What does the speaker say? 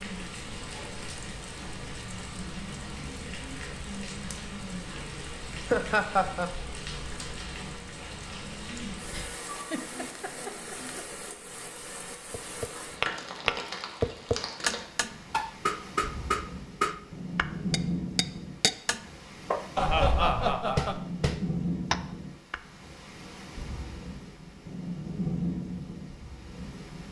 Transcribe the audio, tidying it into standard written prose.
(no speech)